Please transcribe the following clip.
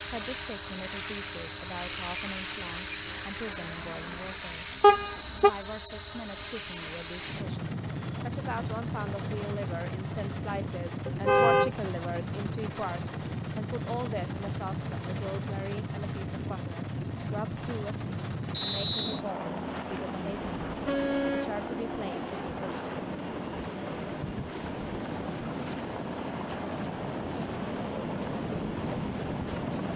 Sadistic clinical features about half an inch long and proven in boiling water. 5 or 6 minutes cooking will be sufficient. Cut about 1 pound of veal liver in thin slices and 4 chicken livers in 2 quarts, and put all this in a saucepan with rosemary and a piece of butter. Rub through a sieve and make little balls as big as a hazelnut, which are to be placed in equal height.